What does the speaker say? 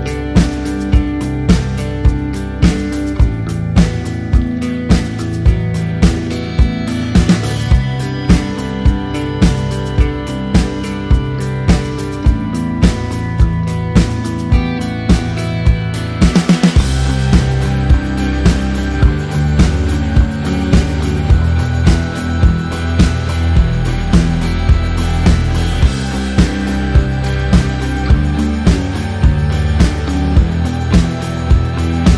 (no speech)